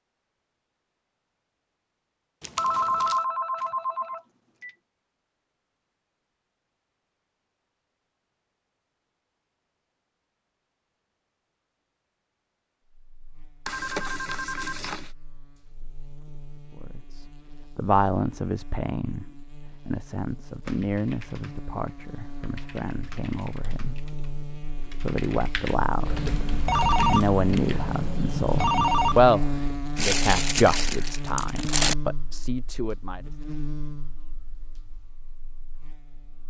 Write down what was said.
The violence of his pain, and a sense of the nearness of his departure from his friends came over him, so that he wept aloud, and no one knew how to console him. "Well, it hath just its time, but see to it, my